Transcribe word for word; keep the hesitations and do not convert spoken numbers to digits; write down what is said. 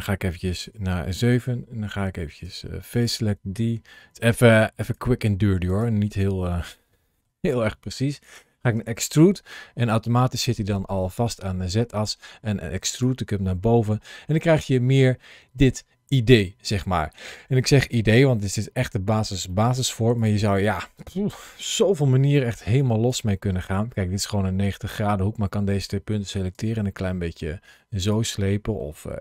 ga ik eventjes naar zeven en dan ga ik eventjes uh, face select die. Het is even, even quick and dirty hoor, niet heel, uh, heel erg precies. Ga ik naar extrude en automatisch zit hij dan al vast aan de z-as en extrude ik hem naar boven. En dan krijg je meer dit idee, zeg maar. En ik zeg idee, want dit is echt de basis, basisvorm. Maar je zou, ja, pff, zoveel manieren echt helemaal los mee kunnen gaan. Kijk, dit is gewoon een negentig graden hoek, maar kan deze twee punten selecteren en een klein beetje zo slepen of uh,